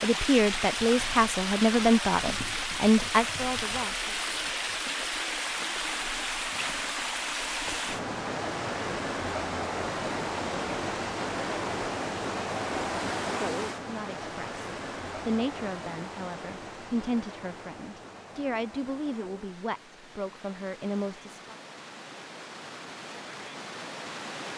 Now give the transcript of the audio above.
It appeared that Blaise Castle had never been thought of, and as for all the rest... not expressed. The nature of them, however, contented her friend. "Dear, I do believe it will be wet," broke from her in a most